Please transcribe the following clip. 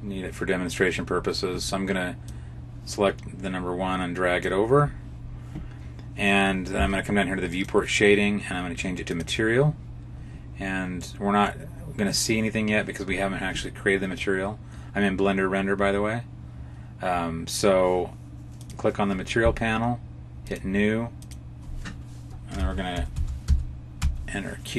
need it for demonstration purposes. So I'm going to select the number 1 and drag it over. And then I'm going to come down here to the viewport shading, and I'm going to change it to material. And we're not going to see anything yet because we haven't actually created the material. I'm in Blender Render, by the way. So click on the material panel, hit new, and then we're going to enter key.